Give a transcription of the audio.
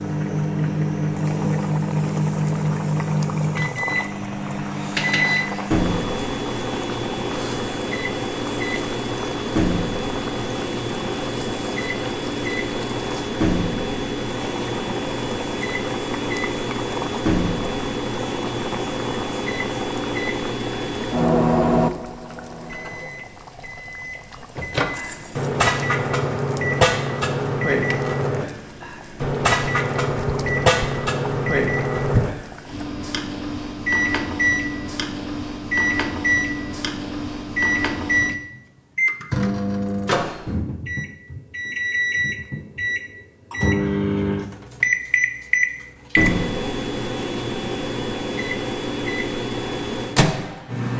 (no speech)